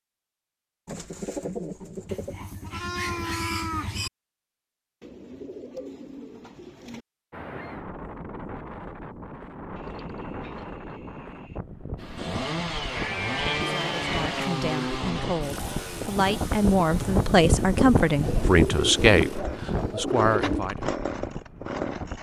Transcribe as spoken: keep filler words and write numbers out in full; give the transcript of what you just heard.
The light and warmth of the place are comforting. Free to escape, the squire invited